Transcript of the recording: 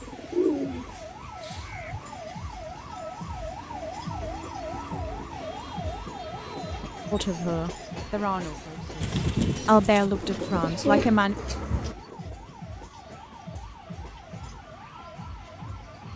What of her? There are no ghosts. Albert looked at Franz like a man